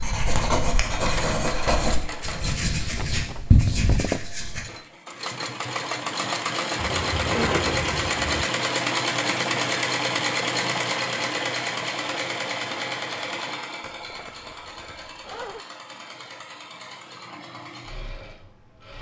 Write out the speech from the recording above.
(no speech)